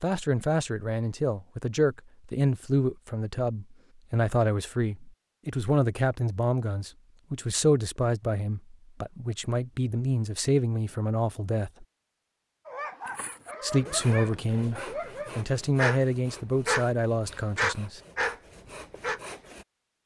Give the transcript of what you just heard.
Faster and faster it ran until, with a jerk, the end flew from the tub, and I thought I was free. It was one of the captain's bomb guns, which was so despised by him, but which might be the means of saving me from an awful death. Sleep soon overcame me, and testing my head against the boat's side, I lost consciousness.